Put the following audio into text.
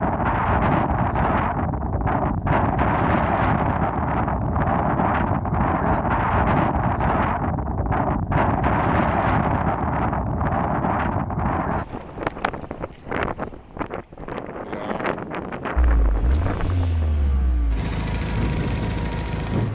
(no speech)